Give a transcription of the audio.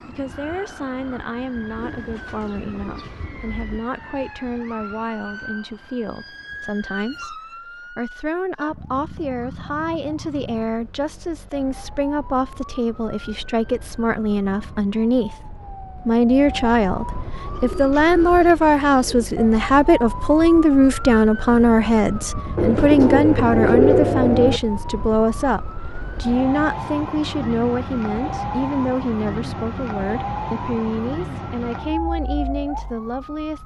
because they're a sign that I am not a good farmer enough and have not quite turned my wild into field. Sometimes are thrown up off the earth high into the air just as things spring up off the table if you strike it smartly enough underneath. My dear child, if the landlord of our house was in the habit of pulling the roof down upon our heads and putting gunpowder under the foundations to blow us up, do you not think we should know what he meant, even though he never spoke a word? The Pyrenees, and I came one evening to the loveliest